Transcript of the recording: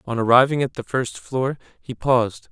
On arriving at the first floor, he paused,